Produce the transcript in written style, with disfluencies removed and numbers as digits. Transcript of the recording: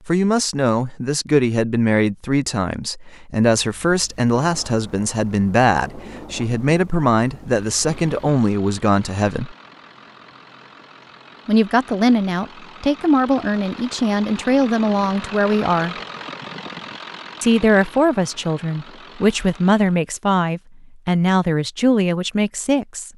For you must know, this goody had been married 3 times, and as her first and last husbands had been bad, she had made up her mind that the second only was gone to heaven. When you've got the linen out, take a marble urn in each hand and trail them along to where we are. See, there are 4 of us children, which with mother makes 5, and now there is Julia, which makes 6.